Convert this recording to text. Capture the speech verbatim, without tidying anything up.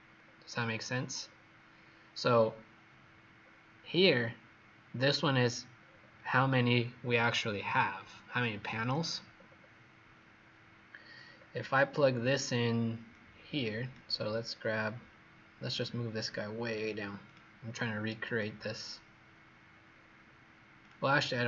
Does that make sense? So here, this one is how many we actually have, how many panels. If I plug this in here, so let's grab, let's just move this guy way down. I'm trying to recreate this. Well, actually, I don't